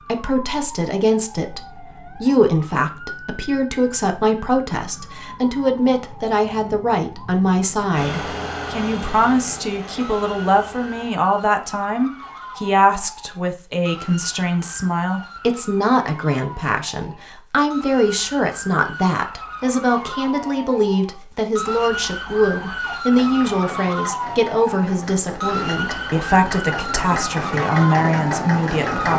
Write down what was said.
I protested against it. You, in fact, appeared to accept my protest and to admit that I had the right on my side. "Can you promise to keep a little love for me all that time?" he asked with a constrained smile. "It's not a grand passion. I'm very sure it's not that." Isabel candidly believed that his lordship would, in the usual phrase, get over his disappointment. The effect of the catastrophe on Marianne's immediate